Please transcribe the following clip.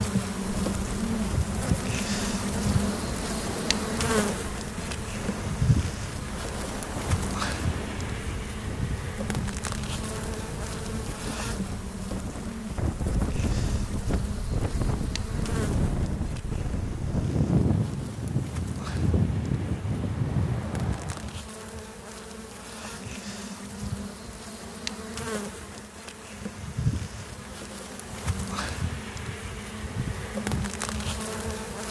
(no speech)